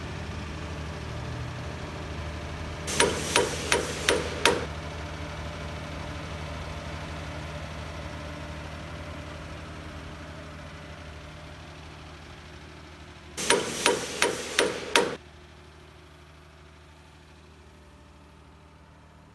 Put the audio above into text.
(no speech)